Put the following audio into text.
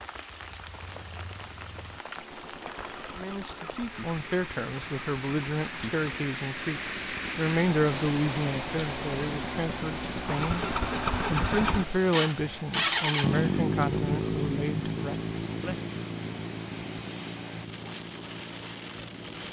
She managed to keep on fair terms with her belligerent Cherokees and Creeks. The remainder of the Louisiana Territory was transferred to Spain, and French imperial ambitions on the American continent were laid to rest.